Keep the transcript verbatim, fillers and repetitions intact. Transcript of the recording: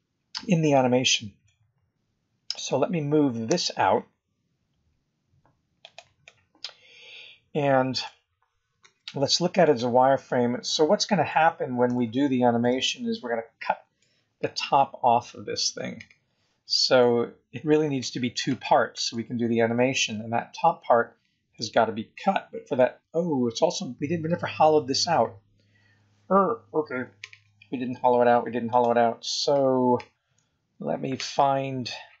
in the animation. So let me move this out. And let's look at it as a wireframe. So what's going to happen when we do the animation is we're going to cut the top off of this thing. So it really needs to be two parts so we can do the animation. And that top part has got to be cut. But for that, oh, it's also, we didn't, we never hollowed this out. Er, okay. We didn't hollow it out. We didn't hollow it out. So let me find